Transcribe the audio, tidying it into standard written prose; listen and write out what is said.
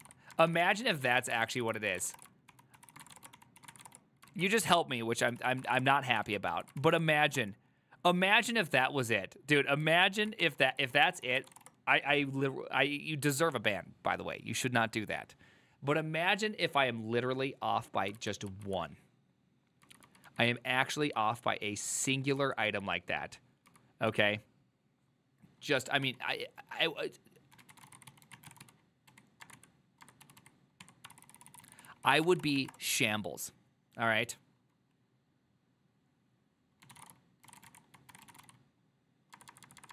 Imagine if that's actually what it is. You just helped me, which I'm not happy about. But imagine if that was it, dude. Imagine if that's it. You deserve a ban, by the way. You should not do that. But imagine if I am literally off by just one. I am actually off by a singular item like that. Okay. Just, I mean, I would be shambles. All right.